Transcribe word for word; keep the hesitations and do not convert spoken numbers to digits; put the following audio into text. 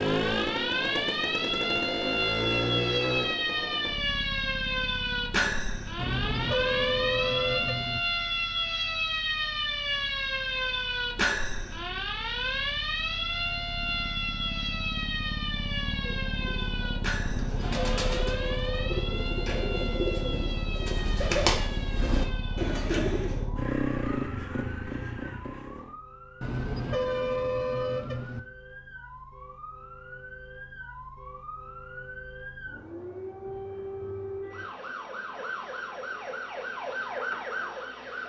(no speech)